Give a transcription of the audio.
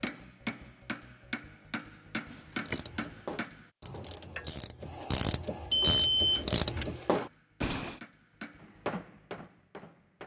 (no speech)